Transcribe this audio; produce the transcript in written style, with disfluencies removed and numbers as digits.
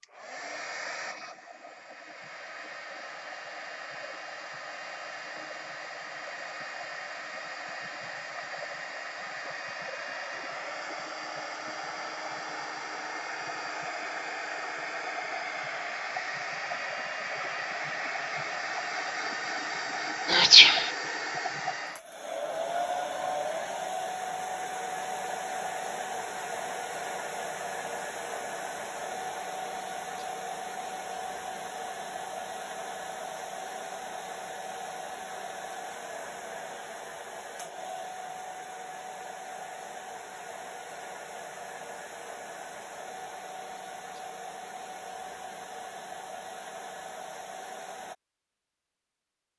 (no speech)